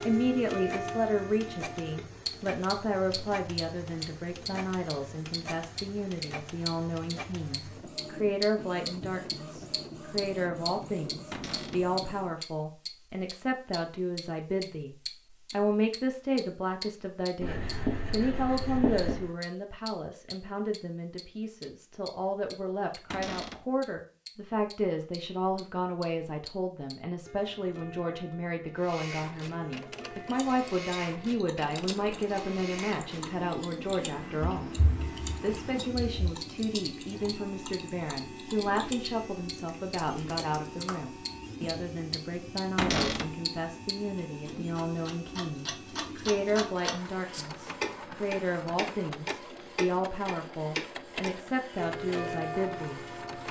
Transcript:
Immediately this letter reacheth thee, let not thy reply be other than to break thine idols and confess the unity of the all-knowing King, Creator of light and darkness, Creator of all things, the all-powerful, and except thou do as I bid thee, I will make this day the blackest of thy days." Then he fell upon those who were in the palace and pounded them into pieces, till all that were left cried out, "Quarter!" The fact is, they should all have gone away as I told them, and especially when George had married the girl and got her money. If my wife would die and he would die, we might get up another match and cut out Lord George after all. This speculation was too deep even for Mr. De Baron, who laughed and shuffled himself about and got out of the room. Other than to break thine idols and confess the unity of the all-knowing King, Creator of light and darkness, Creator of all things, the all-powerful, and except thou do as I bid thee,